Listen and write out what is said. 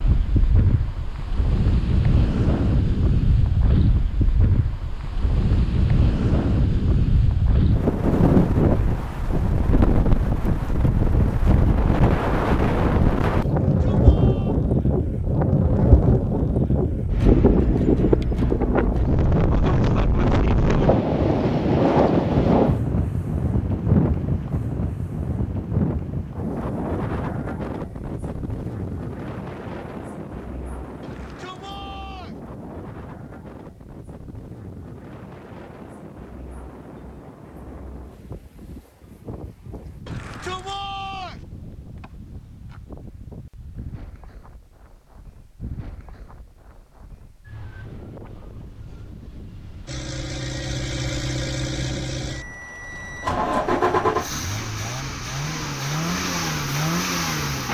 (no speech)